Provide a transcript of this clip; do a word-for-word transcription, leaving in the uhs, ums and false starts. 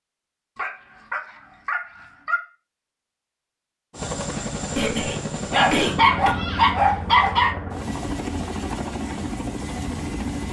(no speech)